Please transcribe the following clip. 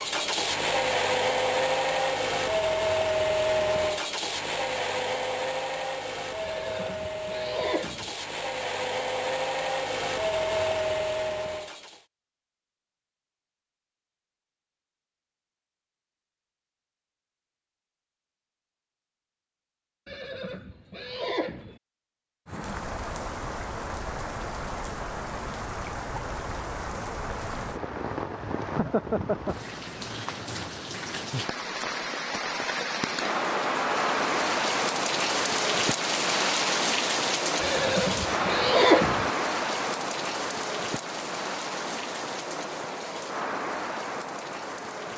(no speech)